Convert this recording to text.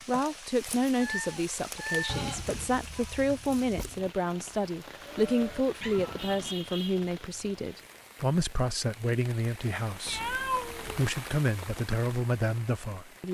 Ralph took no notice of these supplications, but sat for 3 or 4 minutes in a brown study, looking thoughtfully at the person from whom they proceeded. While Miss Pross sat waiting in the empty house, who should come in but the terrible Madame Defarge.